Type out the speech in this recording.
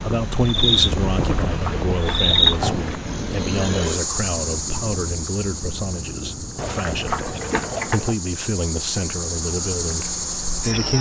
About 20 places were occupied by the royal family that week, and beyond them was a crowd of powdered and glittered personages, fashioned, completely filling the center of the little building. Where the king